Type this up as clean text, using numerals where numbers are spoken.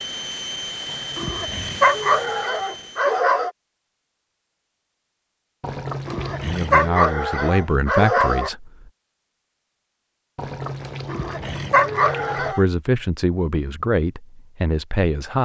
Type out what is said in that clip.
The hours of labor in factories, where his efficiency will be as great and his pay as high.